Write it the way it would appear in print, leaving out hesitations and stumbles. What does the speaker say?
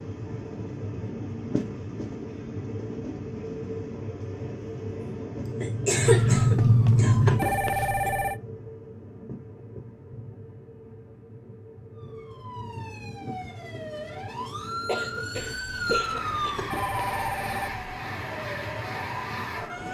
(no speech)